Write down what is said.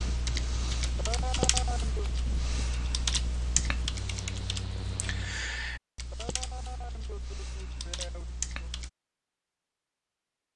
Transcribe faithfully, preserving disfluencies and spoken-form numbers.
(no speech)